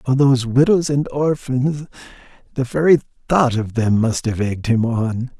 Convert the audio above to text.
All those widows and orphans, the very thought of them must have egged him on.